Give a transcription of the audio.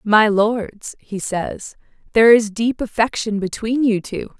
"My lords," he says, "there is deep affection between you two.